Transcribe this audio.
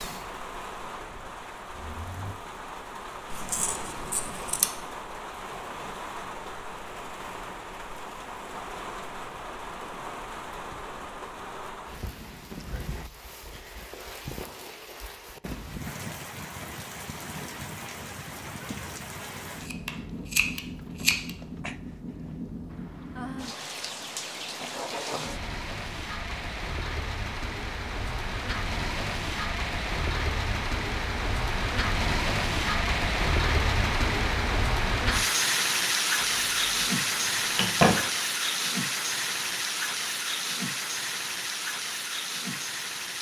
(no speech)